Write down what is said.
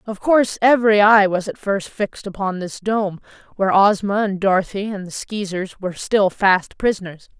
Of course, every eye was at first fixed upon this dome, where Ozma and Dorothy and the Skeezers were still fast prisoners.